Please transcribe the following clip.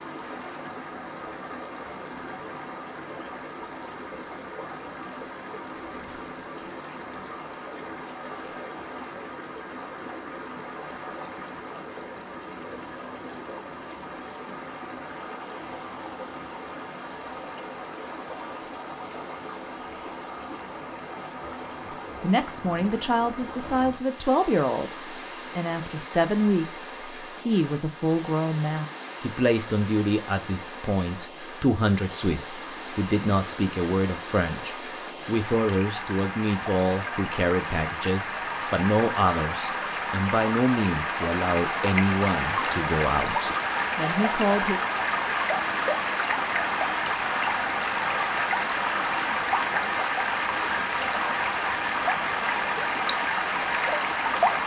The next morning the child was the size of a 12-year-old, and after 7 weeks, he was a full-grown man. He placed on duty at this point 200 Swiss, who did not speak a word of French, with orders to admit all who carried packages, but no others, and by no means to allow anyone to go out. Then he called his